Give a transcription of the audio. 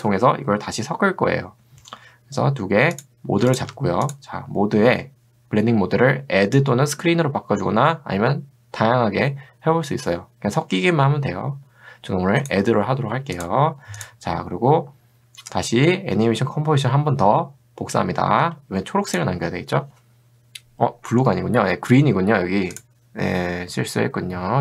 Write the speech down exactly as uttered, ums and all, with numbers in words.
통해서 이걸 다시 섞을 거예요. 그래서 두 개 모드를 잡고요. 자, 모드에 블렌딩 모드를 add 또는 스크린으로 바꿔주거나 아니면 다양하게 해볼 수 있어요. 그냥 섞이기만 하면 돼요. 저는 오늘 add를 하도록 할게요. 자, 그리고 다시 애니메이션 컴포지션 한 번 더 복사합니다. 왜 초록색을 남겨야 되겠죠? 어, 블루가 아니군요. 네, 그린이군요. 여기 네, 실수했군요.